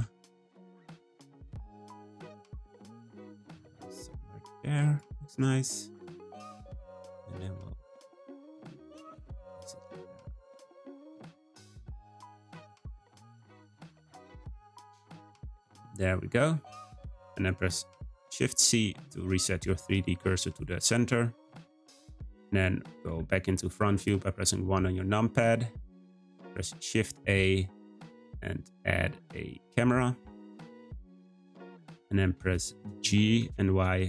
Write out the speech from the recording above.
Somewhere there. Looks nice. And then we'll place it there. There we go. And then press Shift-C to reset your 3D cursor to the center. And then go back into front view by pressing 1 on your numpad. Press Shift-A and add a camera. And then press G and Y